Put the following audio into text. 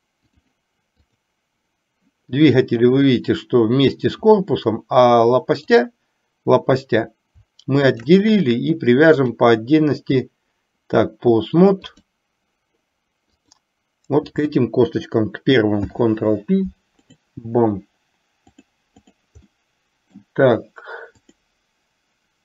двигателе вы видите, что вместе с корпусом, а лопастя мы отделили и привяжем по отдельности. Так, по смот вот к этим косточкам, к первым, Ctrl-P, бом. Так,